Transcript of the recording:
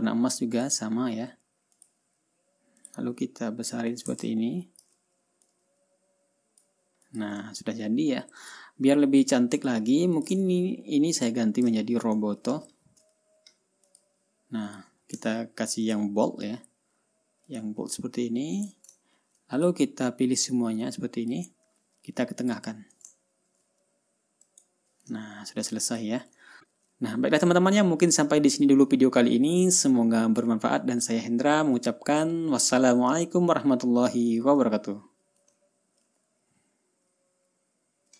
Warna emas juga sama ya. Lalu kita besarin seperti ini. Nah, sudah jadi ya. Biar lebih cantik lagi, mungkin ini saya ganti menjadi Roboto. Nah, kita kasih yang bold ya. Yang bold seperti ini. Lalu kita pilih semuanya seperti ini. Kita ketengahkan. Nah, sudah selesai ya. Nah, baiklah teman-teman ya, mungkin sampai di sini dulu video kali ini. Semoga bermanfaat dan saya Hendra mengucapkan wassalamualaikum warahmatullahi wabarakatuh.